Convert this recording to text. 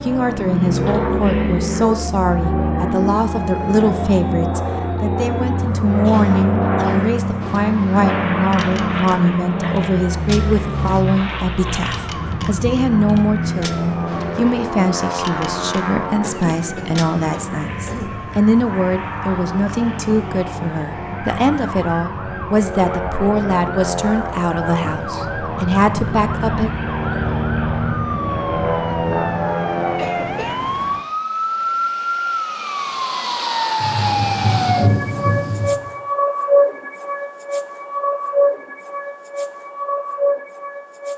King Arthur and his whole court were so sorry at the loss of their little favorite that they went into mourning and raised a fine white marble monument over his grave with the following epitaph. As they had no more children, you may fancy she was sugar and spice and all that's nice. And in a word, there was nothing too good for her. The end of it all was that the poor lad was turned out of the house and had to pack up it